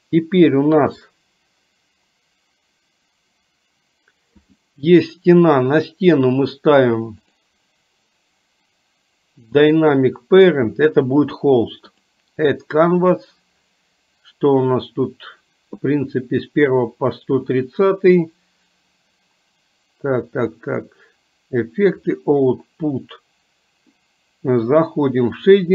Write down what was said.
Теперь у нас есть стена. На стену мы ставим Dynamic Parent. Это будет холст. Add Canvas. Что у нас тут? В принципе, с 1 по 130. Так. Эффекты. Output. Заходим в шейдинг.